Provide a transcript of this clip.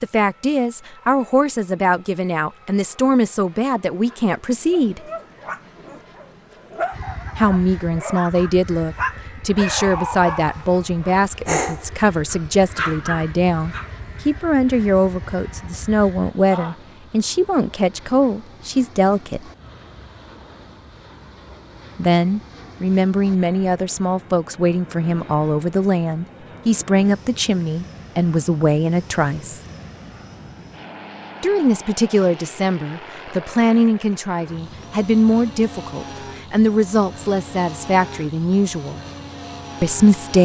The fact is, our horse is about given out, and the storm is so bad that we can't proceed." How meager and small they did look. To be sure, beside that bulging basket with its cover suggestively tied down. "Keep her under your overcoat so the snow won't wet her, and she won't catch cold. She's delicate." Then, remembering many other small folks waiting for him all over the land, he sprang up the chimney and was away in a trice. During this particular December, the planning and contriving had been more difficult, and the results less satisfactory than usual. Christmas Day